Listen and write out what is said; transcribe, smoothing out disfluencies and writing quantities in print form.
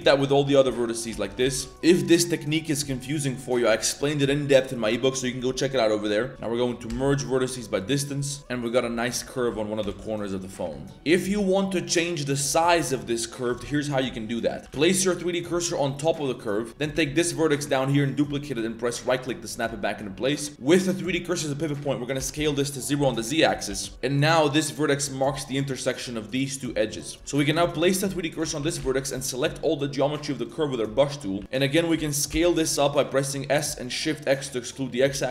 that with all the other vertices like this. If this technique is confusing for you, I explained it in depth in my ebook, so you can go check it out over there. Now we're going to merge vertices by distance, and we got a nice curve on one of the corners of the phone. If you want to change the size of this curve, here's how you can do that. Place your 3D cursor on top of the curve, then take this vertex down here and duplicate it and press right click to snap it back into place. With the 3D cursor as a pivot point, we're going to scale this to 0 on the z-axis, and now this vertex marks the intersection of these two edges. So we can now place the 3D cursor on this vertex and select all the geometry of the curve with our brush tool, and again we can scale this up by pressing S and Shift X to exclude the x-axis